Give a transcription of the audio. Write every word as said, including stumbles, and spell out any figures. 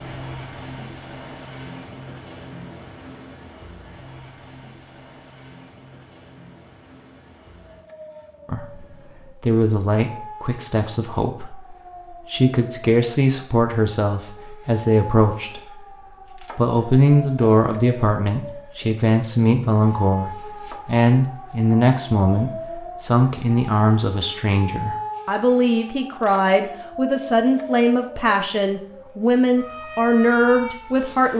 They were the light, quick steps of hope. She could scarcely support herself as they approached, but opening the door of the apartment, she advanced to meet Valancourt, and, in the next moment, sunk in the arms of a stranger. "I believe," he cried, with a sudden flame of passion, "women are nerved with heart